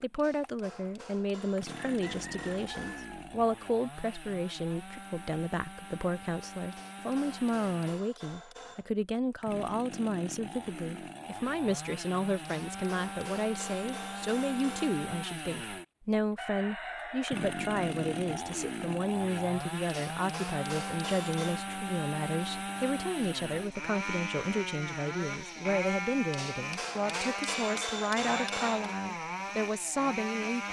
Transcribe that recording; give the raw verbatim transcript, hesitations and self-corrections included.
They poured out the liquor and made the most friendly gesticulations, while a cold perspiration trickled down the back of the poor counselor. If only tomorrow on awaking, I could again call all to mind so vividly. If my mistress and all her friends can laugh at what I say, so may you too, I should think. No, friend, you should but try what it is to sit from one year's end to the other, occupied with and judging the most trivial matters. They were telling each other with a confidential interchange of ideas where they had been during the day. Rob took his horse to ride out of Carlisle. There was sobbing and weeping.